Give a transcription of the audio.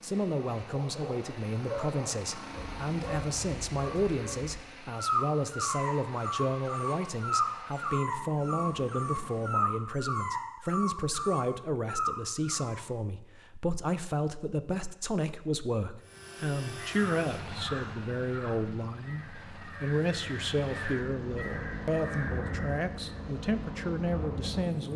Similar welcomes awaited me in the provinces, and ever since my audiences, as well as the sale of my journal and writings, have been far larger than before my imprisonment. Friends prescribed a rest at the seaside for me, but I felt that the best tonic was work. Cheer up, said the very old lion, and rest yourself here a little. Fathomable tracks, the temperature never descends